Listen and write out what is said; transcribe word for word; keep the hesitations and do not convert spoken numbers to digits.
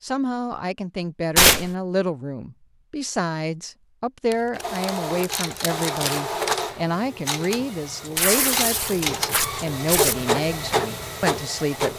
Somehow I can think better in a little room. Besides, up there I am away from everybody, and I can read as late as I please, and nobody nags me. Went to sleep at